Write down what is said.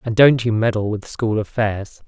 and don't you meddle with school affairs.